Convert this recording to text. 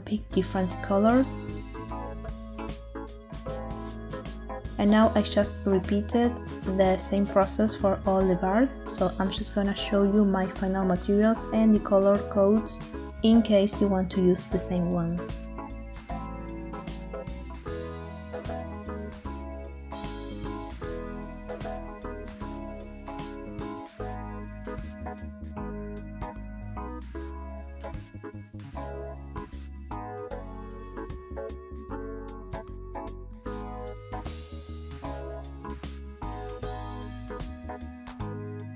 pick different colors. And now I just repeated the same process for all the bars, so I'm just gonna show you my final materials and the color codes in case you want to use the same ones.